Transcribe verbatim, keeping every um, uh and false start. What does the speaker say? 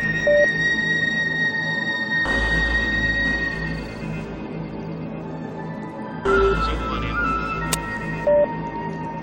(no speech)